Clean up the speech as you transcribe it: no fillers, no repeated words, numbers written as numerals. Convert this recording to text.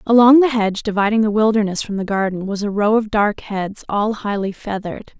Along the hedge dividing the wilderness from the garden was a row of dark heads, all highly feathered.